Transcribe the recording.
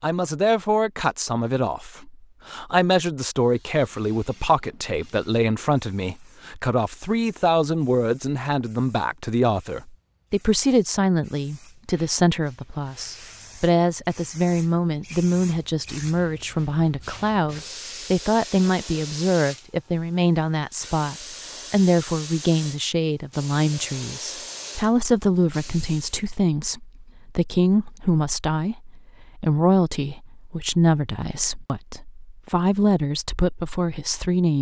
I must therefore cut some of it off. I measured the story carefully with a pocket tape that lay in front of me, cut off 3,000 words and handed them back to the author. They proceeded silently to the center of the Place, but as at this very moment the moon had just emerged from behind a cloud, they thought they might be observed if they remained on that spot, and therefore regained the shade of the lime trees. Palace of the Louvre contains 2 things: the king, who must die, and royalty, which never dies. What? 5 letters to put before his 3 names.